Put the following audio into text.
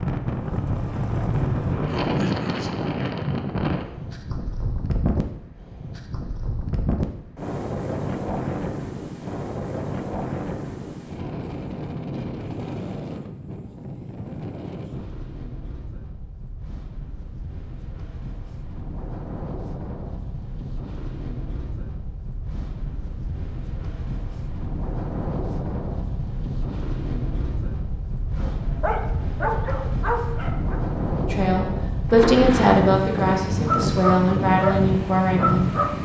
Trail, lifting its head above the grassy surface swale and rattling inquiringly.